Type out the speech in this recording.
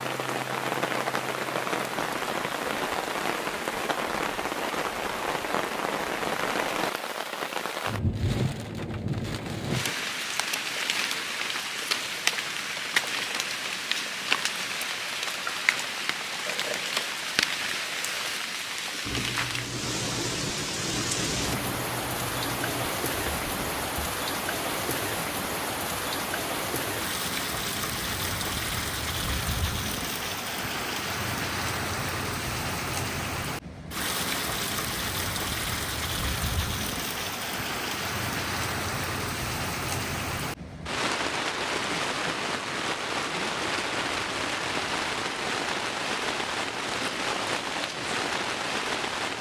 (no speech)